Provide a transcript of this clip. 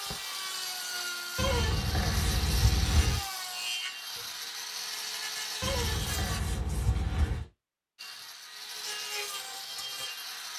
(no speech)